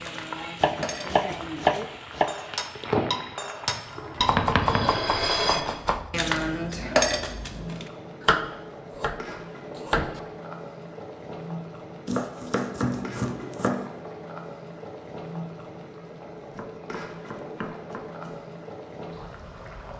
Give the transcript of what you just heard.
And